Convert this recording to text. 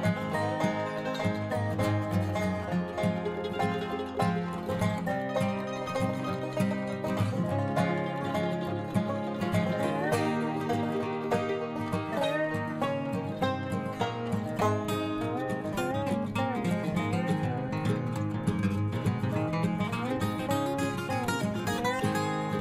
(no speech)